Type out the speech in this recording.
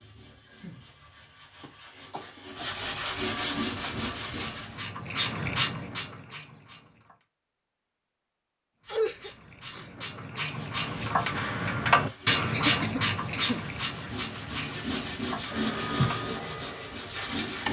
(no speech)